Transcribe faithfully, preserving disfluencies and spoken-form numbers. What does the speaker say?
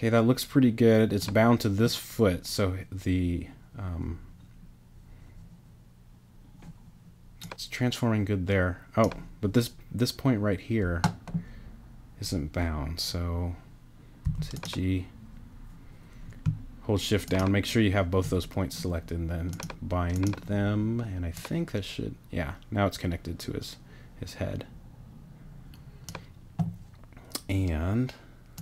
Okay, that looks pretty good. It's bound to this foot, so the um, it's transforming good there. Oh, but this this point right here isn't bound, so let's hit G. Hold shift down, make sure you have both those points selected, and then bind them, and I think that should, yeah, now it's connected to his his head. And